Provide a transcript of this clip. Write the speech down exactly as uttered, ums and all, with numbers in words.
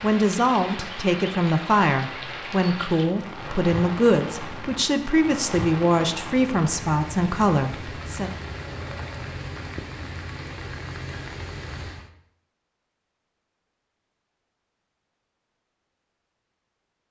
When dissolved, take it from the fire. When cool, put in the goods, which should previously be washed free from spots and color. Set